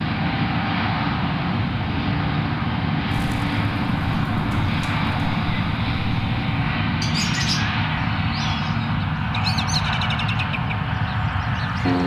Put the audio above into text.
(no speech)